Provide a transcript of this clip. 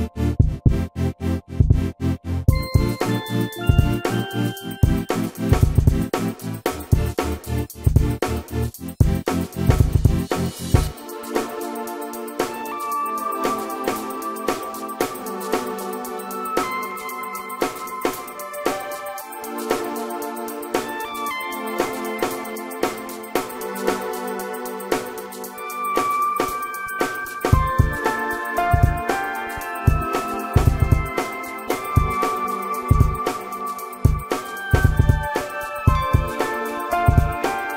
(no speech)